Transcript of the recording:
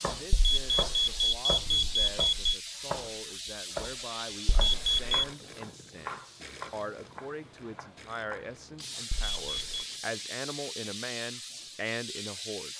This, the philosopher says that the soul is that whereby we understand and sense art according to its entire essence and power, as animal in a man and in a horse.